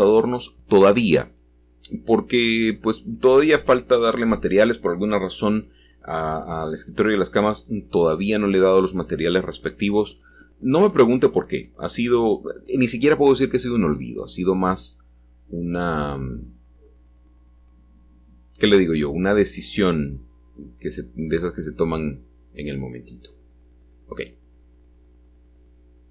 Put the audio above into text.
adornos todavía, porque pues todavía falta darle materiales. Por alguna razón al escritorio de las camas todavía no le he dado los materiales respectivos. No me pregunte por qué. Ha sido, ni siquiera puedo decir que ha sido un olvido, ha sido más una, ¿qué le digo yo? Una decisión de esas que se toman en el momentito. Ok.